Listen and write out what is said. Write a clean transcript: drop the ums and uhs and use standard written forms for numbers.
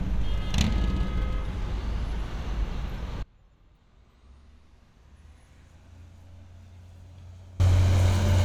(no speech)